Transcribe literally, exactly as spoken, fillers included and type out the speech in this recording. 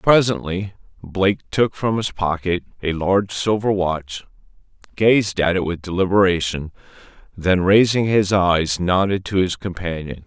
Presently, Blake took from his pocket a large silver watch, gazed at it with deliberation, then raising his eyes, nodded to his companion.